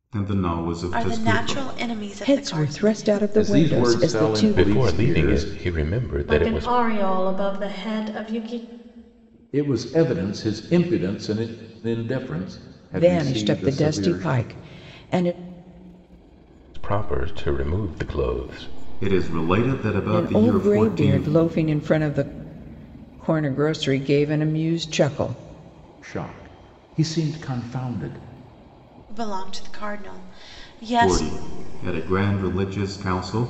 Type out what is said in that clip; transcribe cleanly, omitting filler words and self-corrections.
and the knowledge of are the natural enemies of Heads the were thrust out of the windows as the two... Before leaving it, he remembered that it was... Like an aureole above the head of Yuki. It was evidence his impudence and indifference had vanished up the dusty pike, and it... proper to remove the clothes. It is related that about the year 14... An old graybeard loafing in front of the corner grocery gave an amused chuckle. Shocked. He seemed confounded. Belonged to the cardinal. Yes. 40. At a grand religious council,